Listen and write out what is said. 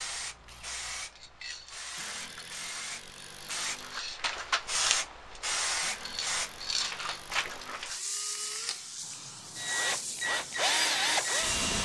(no speech)